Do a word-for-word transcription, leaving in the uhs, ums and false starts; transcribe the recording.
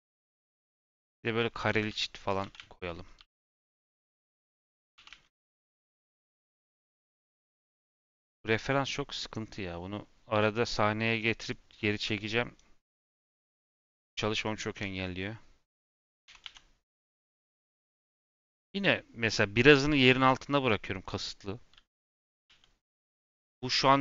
Bir de böyle kareli çit falan koyalım. Bu referans çok sıkıntı ya. Bunu arada sahneye getirip geri çekeceğim. Çalışmamı çok engelliyor. Yine mesela birazını yerin altında bırakıyorum kasıtlı. Bu şu an